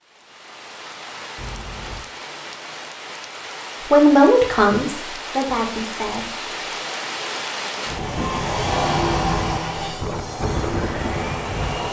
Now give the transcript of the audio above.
When the moment comes, let that be said.